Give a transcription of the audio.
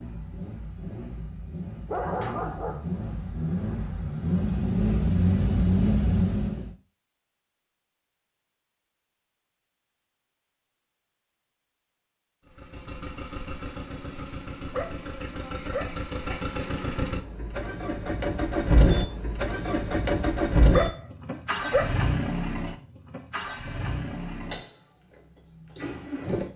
(no speech)